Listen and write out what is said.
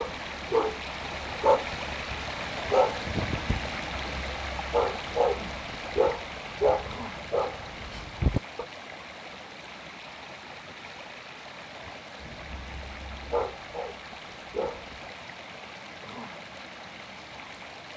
(no speech)